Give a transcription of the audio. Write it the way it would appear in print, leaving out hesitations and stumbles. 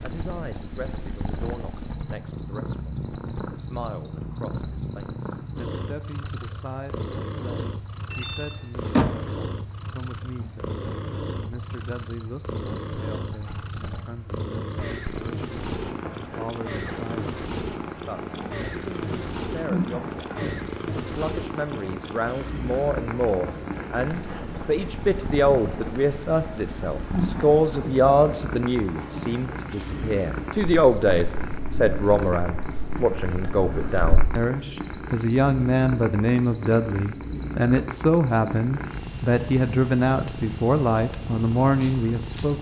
As his eyes rested on the doorknob next to the restaurant, a smile crossed his face. Then stepping to the side of his legs, he said to Mr. Dudley, "Come with me, sir." Mr. Dudley looked upon the pale face and friendly lips of Ursula, followed in silence. But, as he continued to stare at the object, his sluggish memories roused more and more, and, for each bit of the old that reasserted itself, scores of yards of the new seemed to disappear. "To the old days," said Romoran, watching him gulp it down. "Parrish is a young man by the name of Dudley, and it so happened that he had driven out before light on the morning we have spoken